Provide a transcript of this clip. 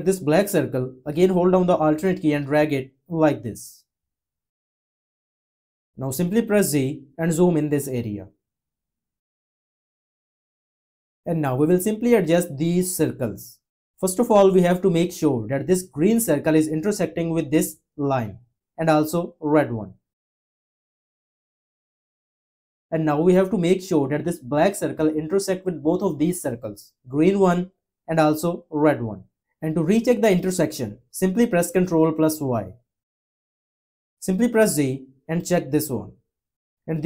this black circle, again hold down the alternate key and drag it like this. Now simply press Z and zoom in this area. And now we will simply adjust these circles. First of all, we have to make sure that this green circle is intersecting with this line and also red one. And now we have to make sure that this black circle intersects with both of these circles, green one and also red one. And to recheck the intersection, simply press Ctrl plus Y. Simply press Z and check this one. And